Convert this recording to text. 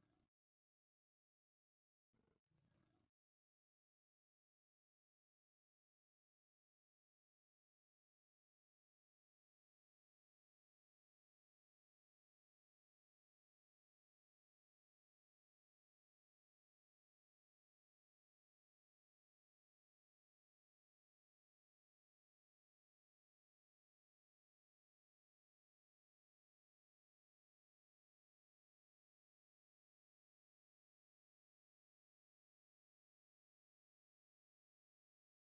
(no speech)